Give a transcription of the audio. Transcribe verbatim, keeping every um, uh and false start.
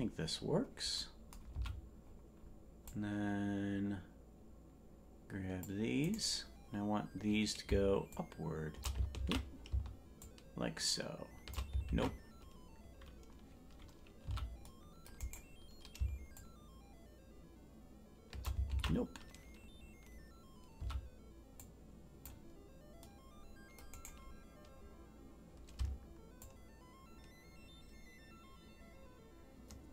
think this works. And then grab these. And I want these to go upward. Oop. Like so. Nope. Nope.